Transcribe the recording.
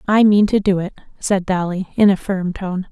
I mean to do it, said Dolly in a firm tone.